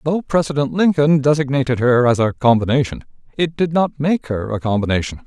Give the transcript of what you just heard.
Though President Lincoln designated her as a combination, it did not make her a combination.